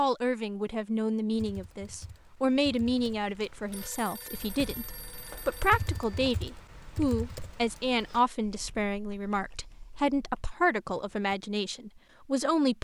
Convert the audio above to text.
Paul Irving would have known the meaning of this, or made a meaning out of it for himself if he didn't. But practical Davy, who, as Anne often despairingly remarked, hadn't a particle of imagination, was only